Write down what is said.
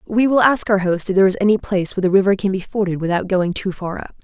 We will ask our host if there is any place where the river can be forded without going too far up.